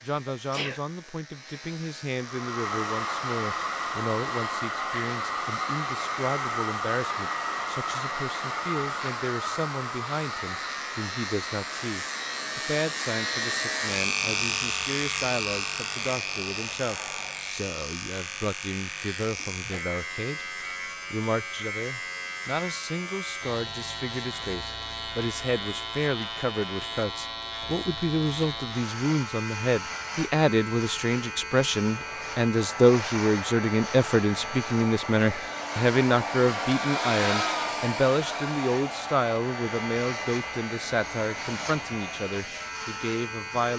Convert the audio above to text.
Jean Valjean was on the point of dipping his hand in the river once more, when all at once he experienced an indescribable embarrassment, such as a person feels when there is someone behind him whom he does not see. "A bad sign for the sick man are these mysterious dialogues of the doctor with himself." "So you have brought him thither from the barricade?" remarked Javert. Not a single scar disfigured his face, but his head was fairly covered with cuts. What would be the result of these wounds on the head? He added, with a strange expression, and as though he were exerting an effort in speaking in this manner, "A heavy knocker of beaten iron, embellished in the old style with a male goat and a satyr confronting each other, who gave a violent